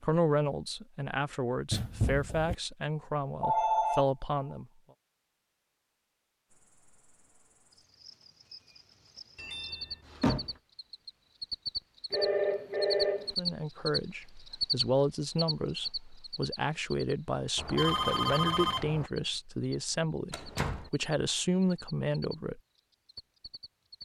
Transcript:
Colonel Reynolds, and afterwards Fairfax and Cromwell, fell upon them. And courage, as well as its numbers, was actuated by a spirit that rendered it dangerous to the assembly, which had assumed the command over it.